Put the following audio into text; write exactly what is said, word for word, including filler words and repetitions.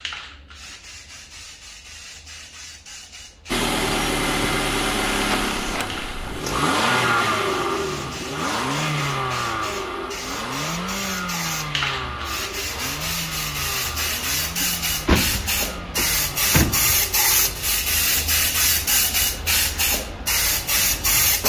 (no speech)